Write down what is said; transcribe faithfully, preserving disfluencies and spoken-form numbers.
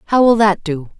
How will that do?